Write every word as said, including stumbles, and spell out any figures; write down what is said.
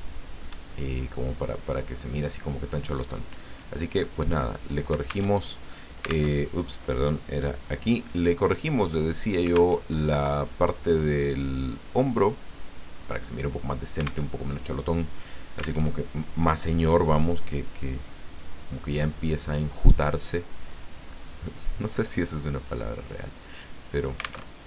eh, como para, para que se mire así como que tan cholotón. Así que pues nada, le corregimos, eh, ups, perdón, era aquí, le corregimos, le decía yo, la parte del hombro, para que se mire un poco más decente, un poco menos cholotón, así como que más señor, vamos, que, que como que ya empieza a enjutarse. No sé si esa es una palabra real, pero